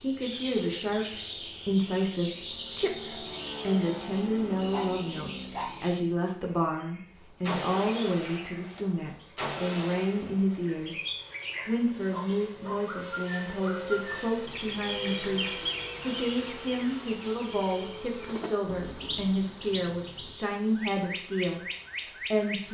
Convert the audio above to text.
He could hear the sharp, incisive chip and the tender mellow love notes as he left the barn, and all the way to the sumac they rang in his ears. Winford moved noiselessly until he stood close behind the priest, who gave him his little bowl tipped with silver and his spear with shining head of steel, and